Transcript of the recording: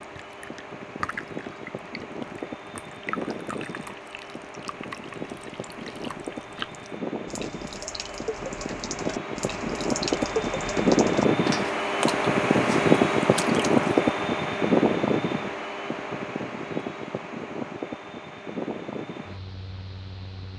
(no speech)